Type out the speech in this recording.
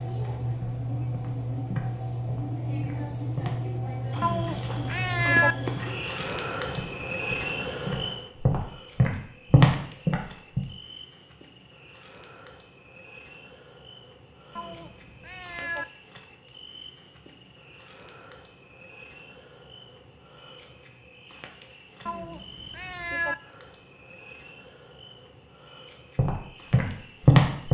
(no speech)